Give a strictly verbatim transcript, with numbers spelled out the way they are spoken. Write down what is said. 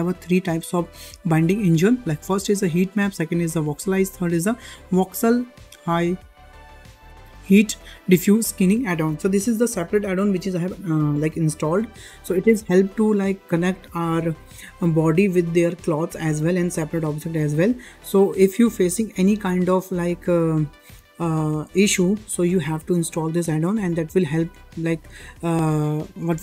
have three types of binding engine. Like first is a heat map, second is a voxelized, third is a voxel high heat diffuse skinning add-on. So this is the separate add-on which is I have uh, like installed. So it is help to like connect our body with their cloths as well and separate object as well. So if you facing any kind of like uh, uh, issue, so you have to install this add-on, and that will help like uh, what